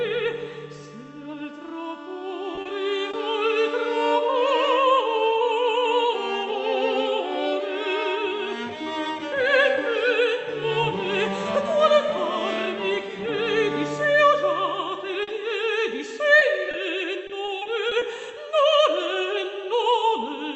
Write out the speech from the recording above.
(no speech)